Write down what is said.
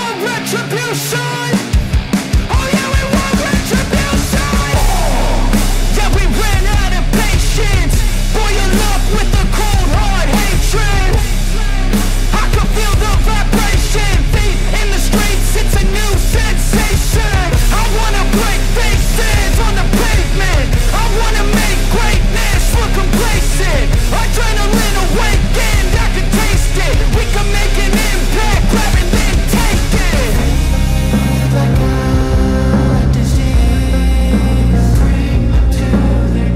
Retribution! Oh yeah, we want retribution! Yeah, we ran out of patience. Boil up with the cold hard hatred. I can feel the vibration. Feet in the streets, it's a new sensation. I wanna break faces on the pavement. I wanna make greatness look complacent. Adrenaline awakened, I can taste it. We can make an impact, grab and then take it. Like a disease, bring them to their